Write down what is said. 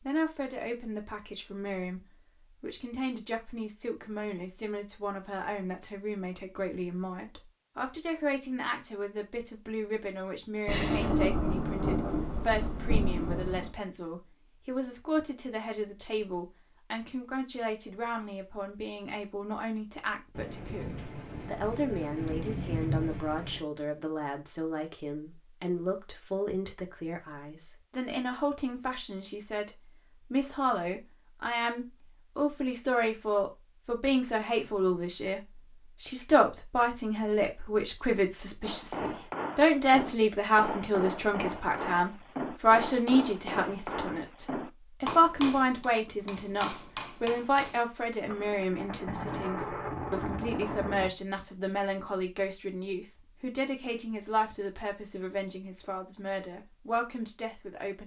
Then Alfreda opened the package from Miriam, which contained a Japanese silk kimono similar to one of her own that her roommate had greatly admired. After decorating the actor with a bit of blue ribbon on which Miriam painstakingly printed First Premium with a lead pencil, he was escorted to the head of the table and congratulated roundly upon being able not only to act but to cook. The elder man laid his hand on the broad shoulder of the lad so like him, and looked full into the clear eyes. Then in a halting fashion she said, "Miss Harlowe, I am awfully sorry for being so hateful all this year." She stopped, biting her lip, which quivered suspiciously. "Don't dare to leave the house until this trunk is packed, Anne, for I shall need you to help me sit on it. If our combined weight isn't enough, we'll invite Alfreda and Miriam into the sitting." Was completely submerged in that of the melancholy ghost-ridden youth, who, dedicating his life to the purpose of avenging his father's murder, welcomed death with open